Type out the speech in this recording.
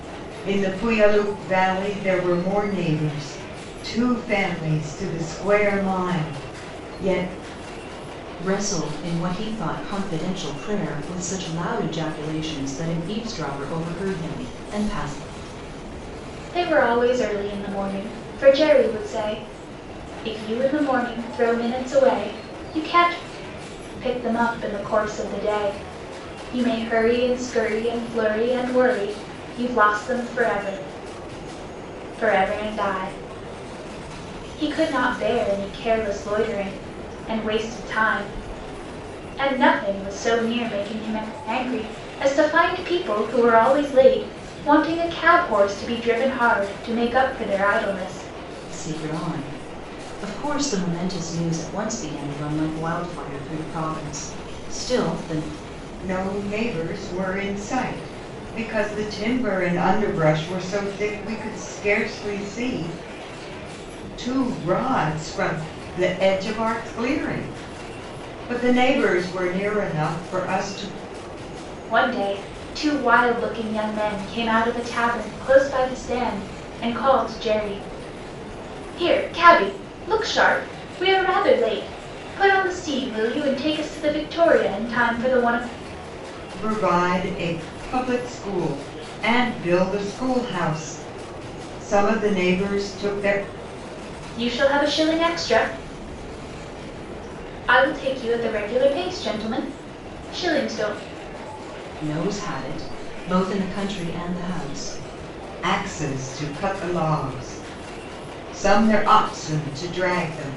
In the Puyallup Valley, there were more neighbors, 2 families to the square mile, yet wrestled in what he thought confidential prayer with such loud ejaculations that an eavesdropper overheard him and passed them. They were always early in the morning, for Jerry would say, "If you in the morning throw minutes away, you can't pick them up in the course of the day. You may hurry and scurry and flurry and worry, you've lost them forever. Forever and aye." He could not bear any careless loitering and wasted time, and nothing was so near making him angry as to find people who were always late wanting a cab horse to be driven hard to make up for their idleness. Secret on. Of course, the momentous news at once began to run like wildfire through the province. Still, no neighbors were in sight, because the timber and underbrush were so thick we could scarcely see 2 rods from the edge of our clearing. But the neighbors were near enough for us to... One day, 2 wild-looking young men came out of a tavern close by the stand and called to Jerry. "Here, cabby, look sharp. We are rather late. Put on the steed, will you, and take us to the Victoria in time for the 1 o'clock. Provide a public school and build a schoolhouse." Some of the neighbors took their... "You shall have a shilling extra." "I will take you at the regular pace, gentlemen. Shillings don't..." Nose had it, both in the country and the house. Axes to cut the logs. Some their oxen to drag them.